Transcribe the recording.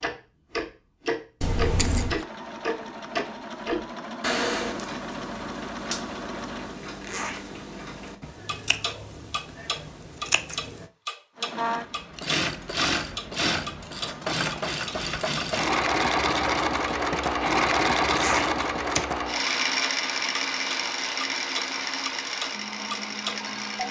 (no speech)